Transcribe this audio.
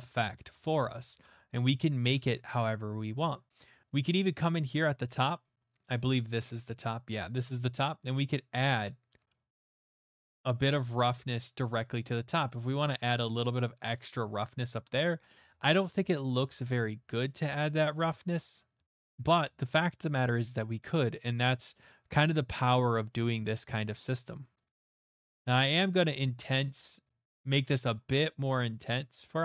effect for us. And we can make it however we want. We could even come in here at the top. I believe this is the top. Yeah, this is the top. And we could add a bit of roughness directly to the top. If we want to add a little bit of extra roughness up there, I don't think it looks very good to add that roughness. But the fact of the matter is that we could, and that's kind of the power of doing this kind of system. Now I am going to make this a bit more intense for